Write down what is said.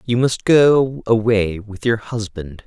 You must go away with your husband.